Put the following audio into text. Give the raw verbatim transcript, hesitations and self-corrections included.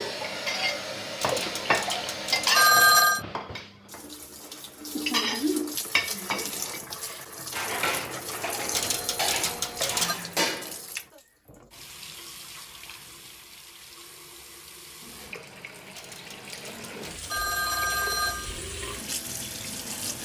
(no speech)